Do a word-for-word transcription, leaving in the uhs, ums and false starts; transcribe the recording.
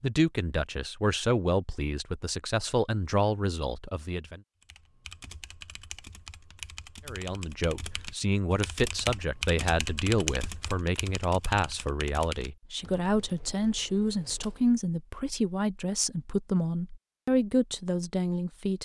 The Duke and Duchess were so well pleased with the successful and droll result of the adventure. Carry on the joke, seeing what a fit subject they had to deal with for making it all pass for reality. She got out her tan shoes and stockings and the pretty white dress and put them on. Very good to those dangling feet.